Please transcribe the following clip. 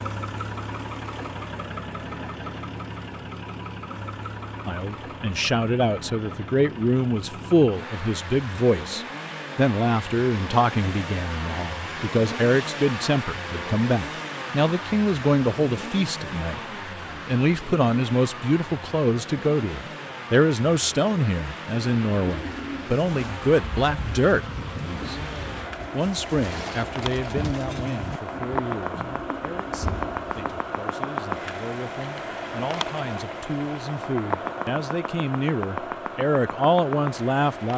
And shouted out so that the great room was full of his big voice. Then laughter and talking began in the hall, because Eric's good temper had come back. Now the king was going to hold a feast at night, and Leif put on his most beautiful clothes to go to it. "There is no stone here, as in Norway, but only good black dirt," he said. One spring, after they had been in that land for 4 years, Eric said they took horses and cattle with them, and all kinds of tools and food. As they came nearer, Eric all at once laughed loud.